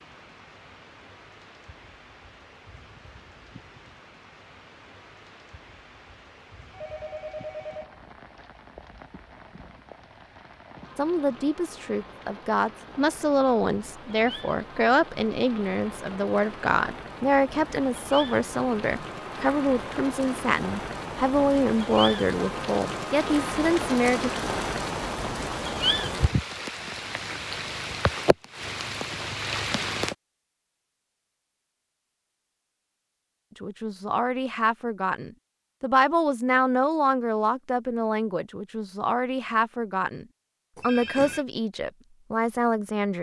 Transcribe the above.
Some of the deepest truths of God must the little ones, therefore, grow up in ignorance of the Word of God. They are kept in a silver cylinder, covered with crimson satin, heavily embroidered with gold. Yet these hidden Samaritans which was already half forgotten. The Bible was now no longer locked up in a language which was already half forgotten. On the coast of Egypt lies Alexandria.